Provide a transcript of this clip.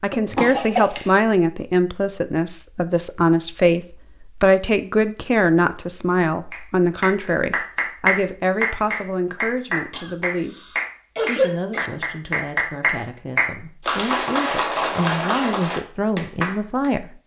I can scarcely help smiling at the implicitness of this honest faith, but I take good care not to smile. On the contrary, I give every possible encouragement to the belief. Here's another question to add to our catechism. What is it, and why was it thrown in the fire?